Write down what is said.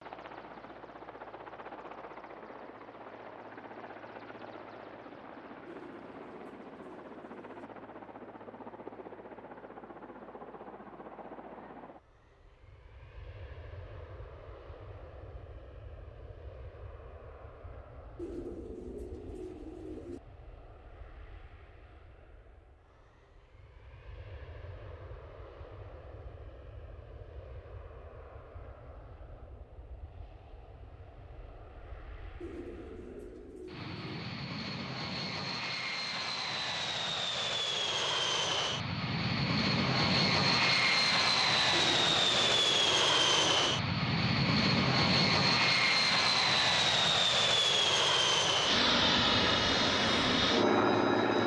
(no speech)